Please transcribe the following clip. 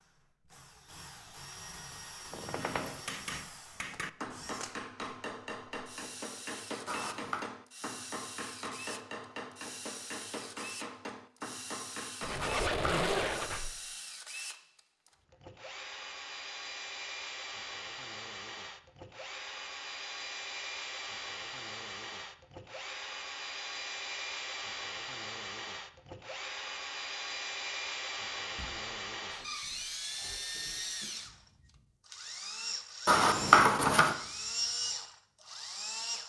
(no speech)